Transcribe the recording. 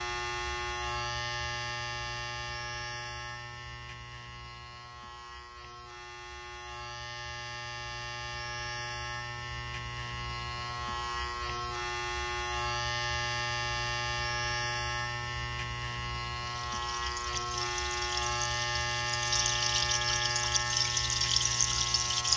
(no speech)